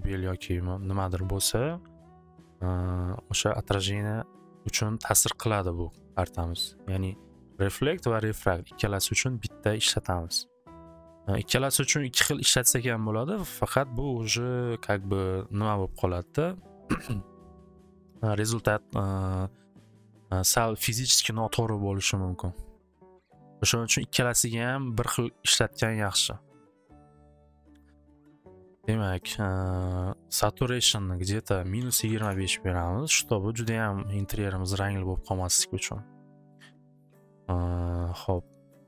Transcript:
yo'l yoki nimadir bo'lsa, o'sha отражение uchun ta'sir qiladi bu kartamiz. Ya'ni reflekt va refrakt ikkalasi uchun bitta ishlatamiz. Ikkalasi uchun ikki xil ishlatsak ham bo'ladi, faqat bu уже как бы nima bo'lib qoladi-da. Rezultat sal fizически noto'g'ri bo'lishi mumkin. O'shaning uchun ikkalasiga ham bir xil ishlatgan yaxshi. Demak, saturation где-то -25 beramiz, чтобы juda ham interyerimiz rangli bo'lib qolmasligi uchun. Xo'p,